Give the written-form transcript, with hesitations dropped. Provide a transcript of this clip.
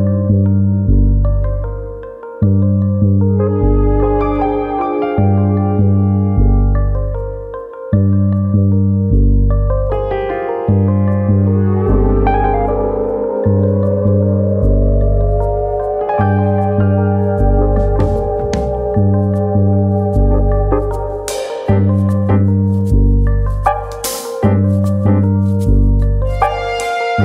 (no speech)